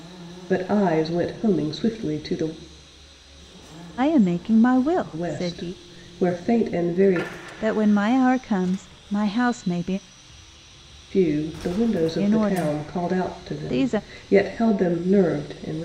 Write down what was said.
but eyes went homing swiftly to the "I am making my will," west, said he, "where faint and very, that when my hour comes, my house may be few. The windows of the town called out to them, yet held them nerved and